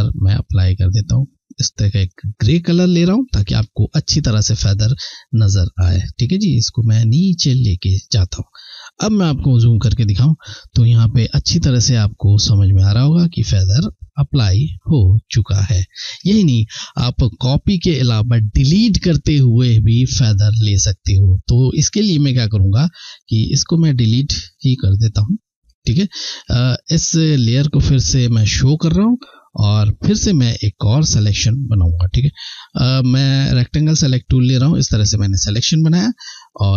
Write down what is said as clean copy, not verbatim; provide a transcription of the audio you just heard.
मैं अप्लाई कर देता हूँ। इस तरह का एक ग्रे कलर ले रहा हूं ताकि आपको अच्छी तरह से फेदर नजर आए। ठीक है जी, इसको मैं नीचे लेके जाता हूं। अब मैं आपको जूम करके दिखाऊं तो यहाँ पे अच्छी तरह से आपको समझ में आ रहा होगा कि फेदर अप्लाई हो चुका है। यही नहीं, आप कॉपी के अलावा डिलीट करते हुए भी फेदर ले सकते हो। तो इसके लिए मैं क्या करूंगा कि इसको मैं डिलीट ही कर देता हूं। ठीक है, इस लेयर को फिर से मैं शो कर रहा हूं और फिर से मैं एक और सिलेक्शन बनाऊंगा। ठीक है, मैं रेक्टेंगल सेलेक्ट टूल ले रहा हूं। इस तरह से मैंने सिलेक्शन बनाया और